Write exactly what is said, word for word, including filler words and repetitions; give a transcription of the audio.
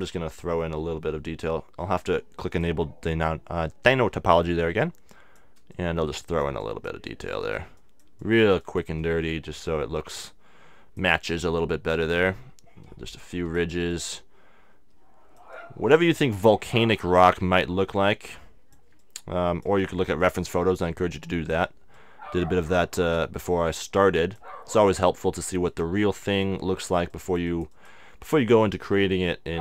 just going to throw in a little bit of detail. I'll have to click enable dyno, uh, dyno topology there again, and I'll just throw in a little bit of detail there. Real quick and dirty, just so it looks, matches a little bit better there. Just a few ridges. Whatever you think volcanic rock might look like. Um, or you could look at reference photos. I encourage you to do that. Did a bit of that uh, before I started. It's always helpful to see what the real thing looks like before you before you go into creating it in